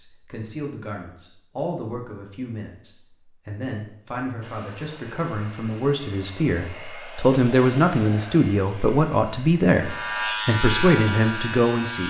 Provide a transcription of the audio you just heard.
concealed the garments, all the work of a few minutes, and then, finding her father just recovering from the worst of his fear, told him there was nothing in the studio but what ought to be there, and persuaded him to go and see.